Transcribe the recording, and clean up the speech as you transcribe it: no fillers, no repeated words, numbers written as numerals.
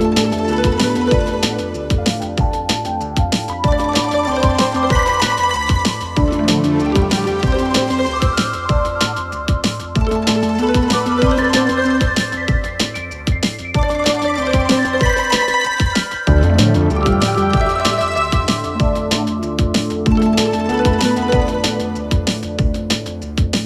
(no speech)